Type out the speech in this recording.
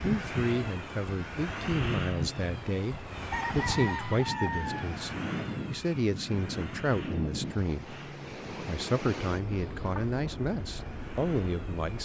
We three had covered 18 miles that day. It seemed twice the distance. He said he had seen some trout in the stream. By supper time he had caught a nice mess, only of mice